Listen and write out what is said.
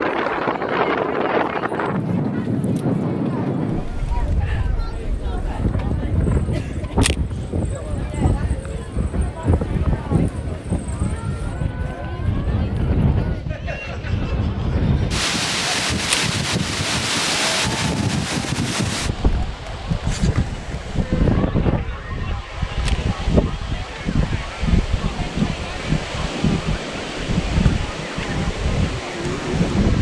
(no speech)